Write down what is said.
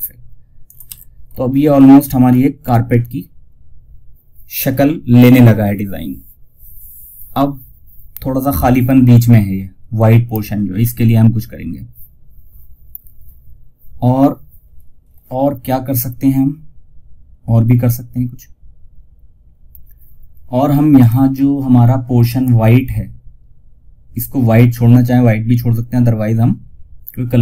तो अब ये ऑलमोस्ट हमारी एक कारपेट की शक्ल लेने लगा है डिजाइन। अब थोड़ा सा खालीपन बीच में है, ये वाइट पोर्शन जो है, इसके लिए हम कुछ करेंगे। और क्या कर सकते हैं हम, और भी कर सकते हैं कुछ। और हम यहाँ जो हमारा पोर्शन वाइट है, इसको वाइट छोड़ना चाहें वाइट भी छोड़ सकते हैं, अदरवाइज हम कोई कलर